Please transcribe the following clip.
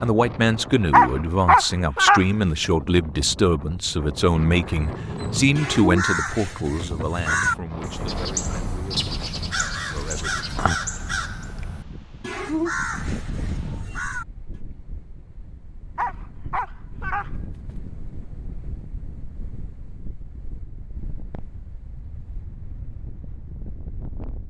and the white man's canoe, advancing upstream in the short-lived disturbance of its own making, seemed to enter the portals of a land from which the very